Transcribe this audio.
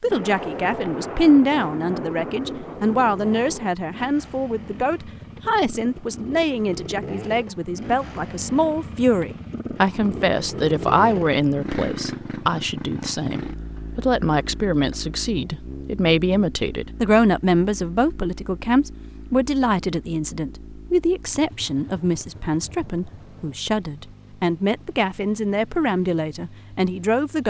Little Jackie Gaffin was pinned down under the wreckage, and while the nurse had her hands full with the goat, Hyacinth was laying into Jackie's legs with his belt like a small fury. I confess that if I were in their place, I should do the same. But let my experiment succeed. It may be imitated. The grown-up members of both political camps were delighted at the incident, with the exception of Mrs. Panstreppen, who shuddered, and met the Gaffins in their perambulator, and he drove the goat